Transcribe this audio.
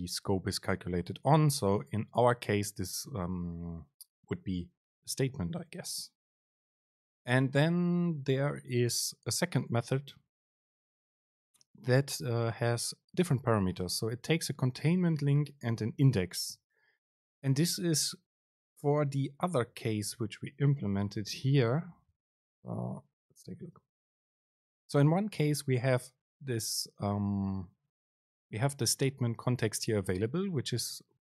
the scope is calculated on. So in our case, this would be a statement, I guess. And then there is a second method that has different parameters. So it takes a containment link and an index. And this is for the other case which we implemented here. Let's take a look. So in one case we have this the statement context here available, which is